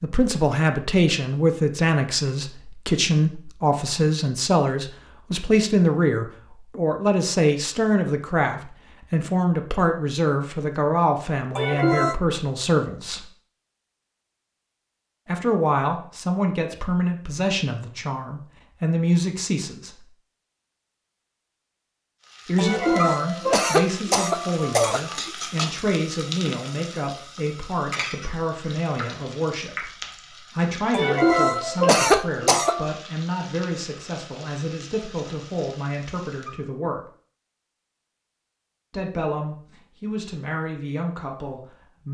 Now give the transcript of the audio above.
The principal habitation, with its annexes, kitchen, offices, and cellars, was placed in the rear, or let us say stern of the craft, and formed a part reserved for the Garral family and their personal servants. After a while, someone gets permanent possession of the charm, and the music ceases. Ears of corn, vases of holy water, and trays of meal make up a part of the paraphernalia of worship. I try to record some of the prayers, but am not very successful as it is difficult to hold my interpreter to the work. Dead Bellum, he was to marry the young couple